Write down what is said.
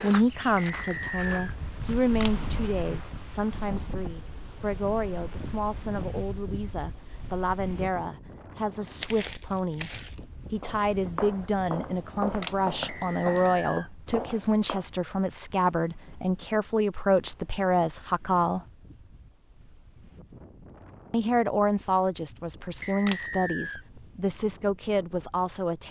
"When he comes," said Tonia, "he remains 2 days, sometimes 3. Gregorio, the small son of old Luisa, the lavandera, has a swift pony. He tied his big dun in a clump of brush on the arroyo, took his Winchester from its scabbard, and carefully approached the Perez jacal. The haired ornithologist was pursuing his studies. The Cisco Kid was also a